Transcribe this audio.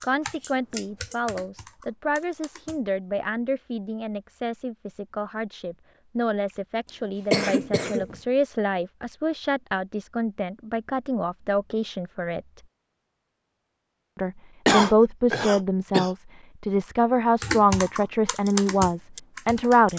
Consequently, it follows that progress is hindered by underfeeding and excessive physical hardship no less effectually than by such a luxurious life as will shut out discontent by cutting off the occasion for it. Then both bestirred themselves to discover how strong the treacherous enemy was, and to rout him.